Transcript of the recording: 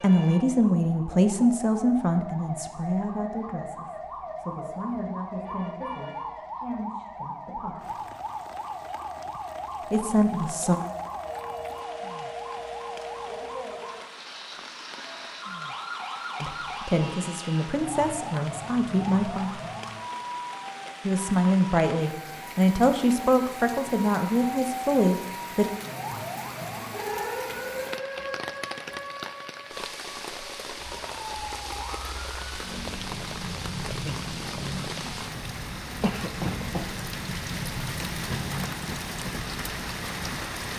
And the ladies in waiting place themselves in front and then spread out their dresses. So the slider got his pen quickly, and she got the pot. It sent a soft. "10 kisses from the princess, or else I keep my pot." He was smiling brightly, and until she spoke, Freckles had not realized fully that